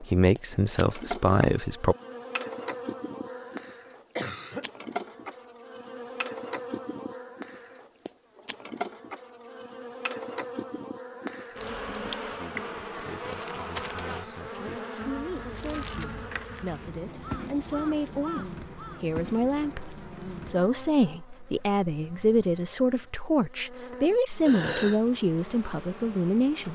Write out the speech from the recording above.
He makes himself the spy of his property. Melted it, and so made oil. Here is my lamp. So saying, the abbé exhibited a sort of torch very similar to those used in public illumination.